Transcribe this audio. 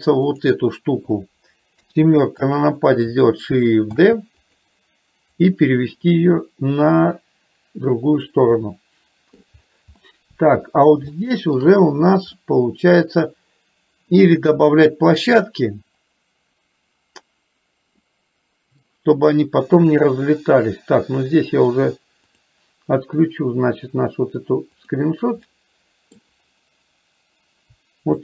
вот эту штуку. Семерка на нападе сделать Shift-D и перевести ее на другую сторону. Так, а вот здесь уже у нас получается или добавлять площадки, чтобы они потом не разлетались. Так, ну здесь я уже отключу, значит, наш вот эту скриншот.